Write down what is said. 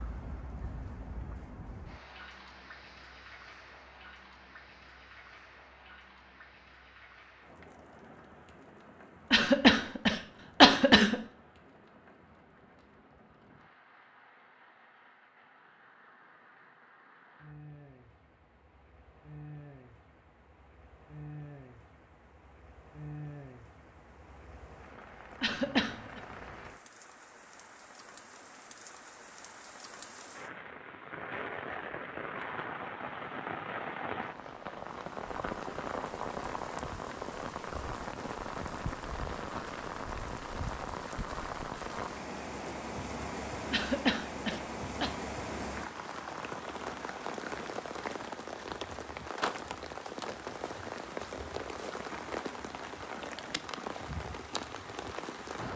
(no speech)